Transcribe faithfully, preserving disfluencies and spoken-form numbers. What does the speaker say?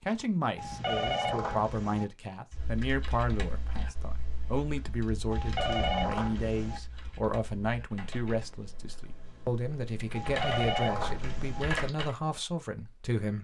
Catching mice is, to a proper-minded cat, a near parlour pastime, only to be resorted to on rainy days, or of a night when too restless to sleep. I told him that if he could get me the address, it would be worth another half sovereign to him.